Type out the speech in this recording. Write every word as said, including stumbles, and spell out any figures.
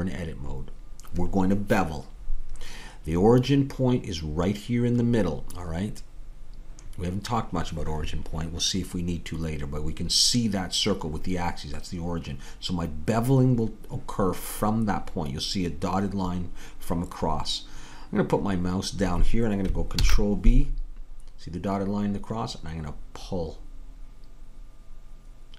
in edit mode. We're going to bevel. The origin point is right here in the middle, all right? We haven't talked much about origin point. We'll see if we need to later, but we can see that circle with the axes. That's the origin. So my beveling will occur from that point. You'll see a dotted line from across. I'm going to put my mouse down here, and I'm going to go Control B. See the dotted line across, and I'm going to pull.